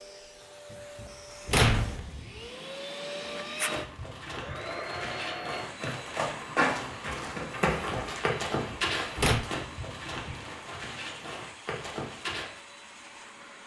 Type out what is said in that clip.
(no speech)